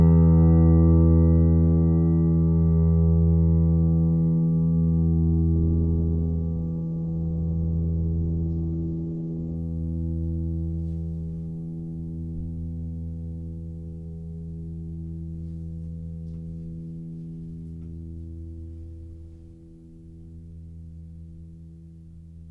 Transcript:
(no speech)